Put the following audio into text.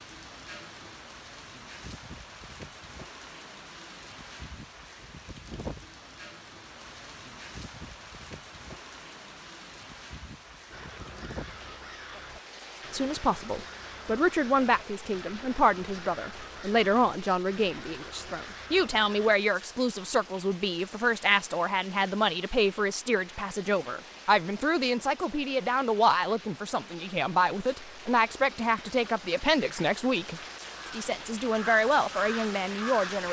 As soon as possible. But Richard won back his kingdom and pardoned his brother, and later on John regained the English throne. You tell me where your exclusive circles would be if the first Astor hadn't had the money to pay for his steerage passage over. I've been through the encyclopedia down to Y looking for something you can't buy with it, and I expect to have to take up the appendix next week. 50 cents is doing very well for a young man in your generation.